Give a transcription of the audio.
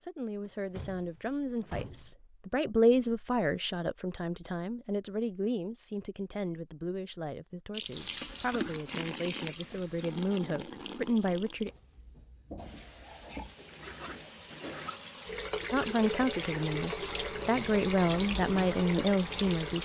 Suddenly was heard the sound of drums and fifes. The bright blaze of a fire shot up from time to time, and its ruddy gleams seemed to contend with the bluish light of the torches. Probably a translation of the celebrated Moon Hoax, written by Richard not run counter to the moon. That great realm, that might in an ill humour be